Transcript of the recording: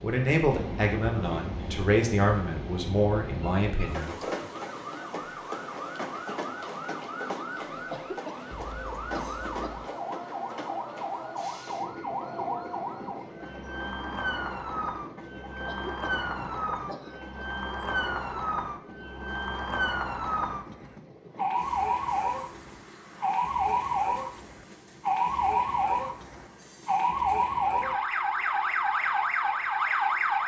What enabled Agamemnon to raise the armament was more, in my opinion,